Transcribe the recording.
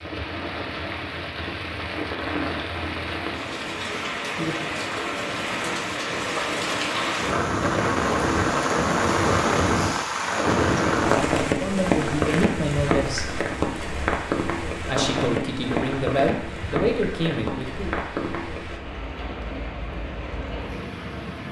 As she told Kitty to ring the bell, the waiter came in with food.